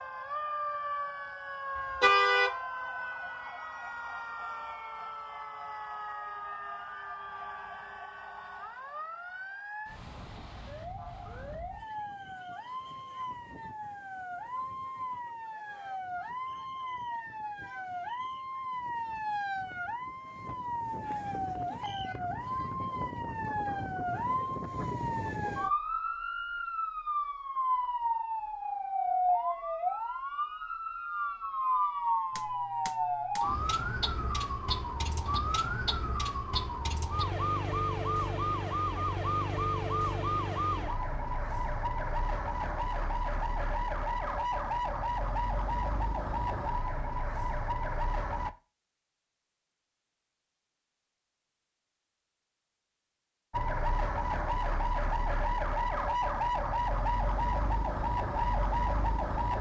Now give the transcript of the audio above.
(no speech)